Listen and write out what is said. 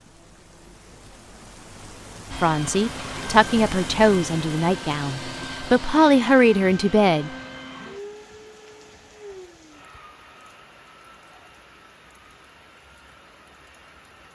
Phronsie, tucking up her toes under the nightgown, but Polly hurried her into bed.